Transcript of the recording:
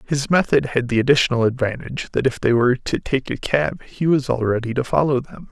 His method had the additional advantage that if they were to take a cab, he was all ready to follow them.